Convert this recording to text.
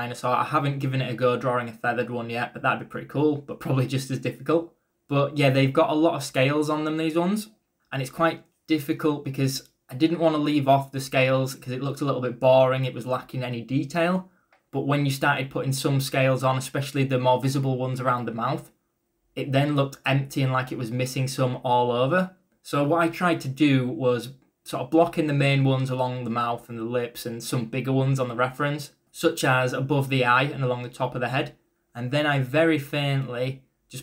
dinosaur. I haven't given it a go drawing a feathered one yet, but that'd be pretty cool, but probably just as difficult. But yeah, they've got a lot of scales on them, these ones, and it's quite difficult because I didn't want to leave off the scales because it looked a little bit boring. It was lacking any detail. But when you started putting some scales on, especially the more visible ones around the mouth, it then looked empty and like it was missing some all over. So what I tried to do was sort of block in the main ones along the mouth and the lips and some bigger ones on the reference, such as above the eye and along the top of the head. And then I very faintly just